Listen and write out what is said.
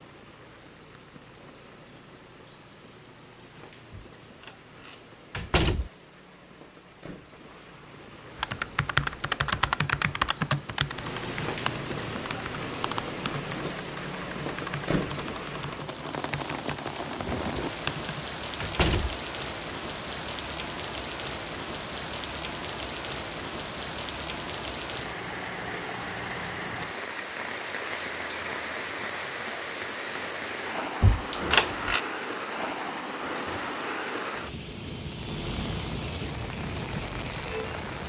(no speech)